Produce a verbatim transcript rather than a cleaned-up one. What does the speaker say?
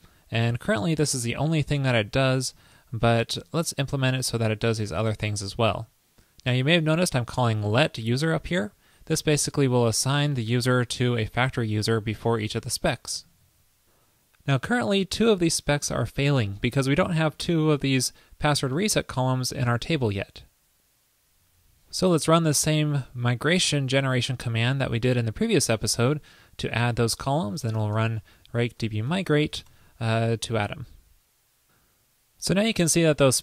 And currently this is the only thing that it does, but let's implement it so that it does these other things as well. Now you may have noticed I'm calling let user up here. This basically will assign the user to a factory user before each of the specs. Now currently two of these specs are failing because we don't have two of these password reset columns in our table yet. So let's run the same migration generation command that we did in the previous episode to add those columns. Then we'll run rake db migrate uh, to add them. So now you can see that those